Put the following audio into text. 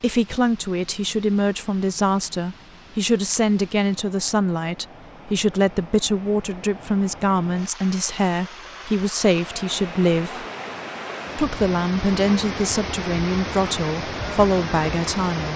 If he clung to it he should emerge from disaster, he should ascend again into the sunlight, he should let the bitter water drip from his garments and his hair, he was saved, he should live. He took the lamp and entered the subterranean grotto, followed by Gaetano.